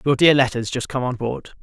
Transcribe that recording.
will dear letters just come on board?